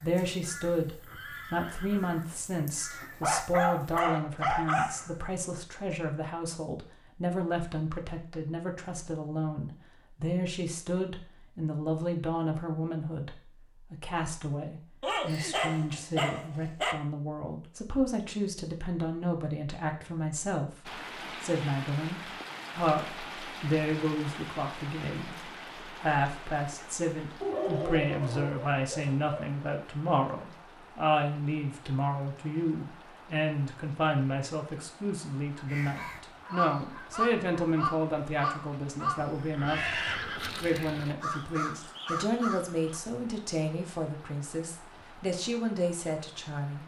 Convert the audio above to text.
There she stood, not 3 months since, the spoiled darling of her parents, the priceless treasure of the household, never left unprotected, never trusted alone. There she stood in the lovely dawn of her womanhood, a castaway in a strange city, wrecked on the world. Suppose I choose to depend on nobody and to act for myself, said Magdalene. Hark, there goes the clock again. 7:30. Pray observe I say nothing about tomorrow. I leave tomorrow to you, and confine myself exclusively to the night. No, say a gentleman called on theatrical business, that will be enough. Wait 1 minute, if you please. The journey was made so entertaining for the princess that she one day said to Charming,